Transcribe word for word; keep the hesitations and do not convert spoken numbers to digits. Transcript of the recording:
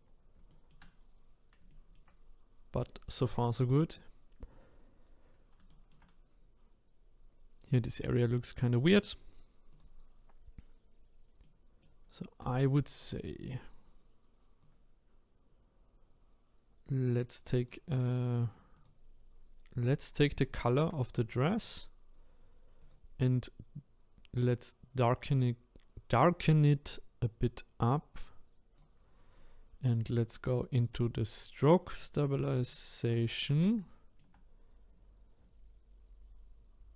But so far so good. Here this area looks kind of weird. So I would say let's take uh, let's take the color of the dress and let's darken it darken it a bit up, and let's go into the stroke stabilization.